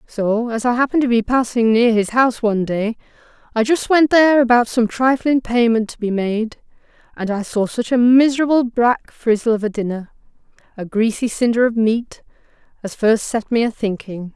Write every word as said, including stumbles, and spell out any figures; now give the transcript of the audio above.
So, as I happened to be passing near his house one day, I just went there about some trifling payment to be made, and I saw such a miserable black frizzle of a dinner, a greasy cinder of meat, as first set me a-thinking.